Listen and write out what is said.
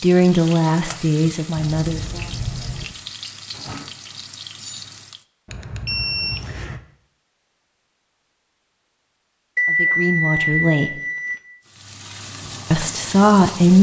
during the last days of my mother's life. Of the Greenwater Lake. Just saw a